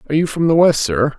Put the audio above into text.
Are you from the West, sir?